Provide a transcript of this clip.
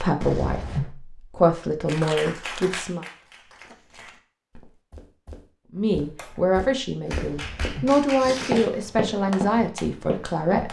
Papa wife, quoth little Moll with smile. Me, wherever she may be, nor do I feel especial anxiety for Clarette.